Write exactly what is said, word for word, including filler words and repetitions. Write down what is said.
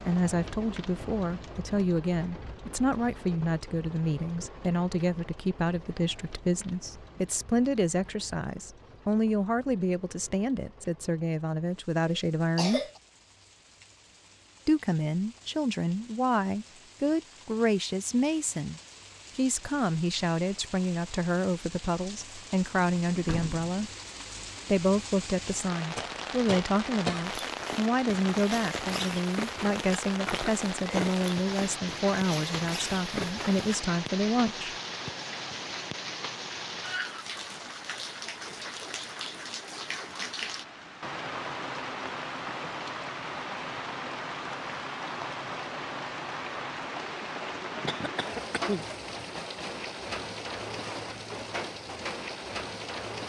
And as I've told you before, I tell you again, it's not right for you not to go to the meetings, and altogether to keep out of the district business. It's splendid as exercise, only you'll hardly be able to stand it, said Sergei Ivanovich without a shade of irony. Do come in, children. Why? Good gracious, Mason! He's come, he shouted, springing up to her over the puddles and crowding under the umbrella. They both looked at the sun. What were they talking about? And why doesn't he go back, thought Levine, not guessing that the peasants had been mowing no less than four hours without stopping, and it was time for their lunch.